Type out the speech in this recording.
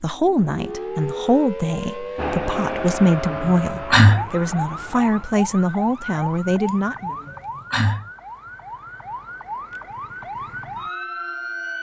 The whole night and the whole day the pot was made to boil. There was not a fireplace in the whole town where they did not know